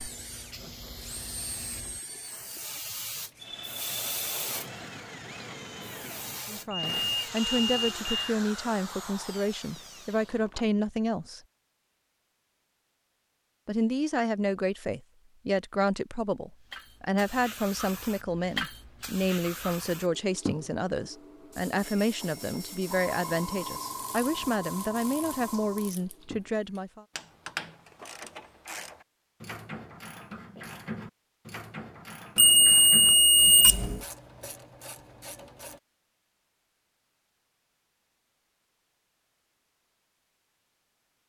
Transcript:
Try, and to endeavour to procure me time for consideration, if I could obtain nothing else. But in these I have no great faith, yet grant it probable, and have had from some chemical men, namely from Sir George Hastings and others, an affirmation of them to be very advantageous. I wish, madam, that I may not have more reason to dread my father.